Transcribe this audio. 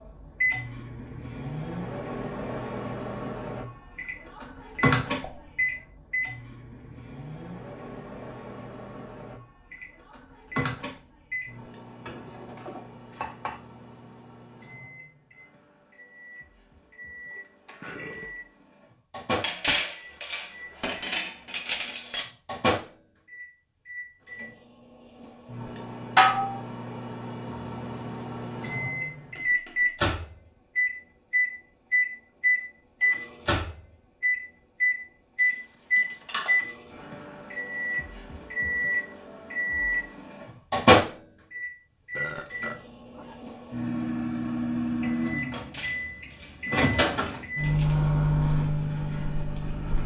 (no speech)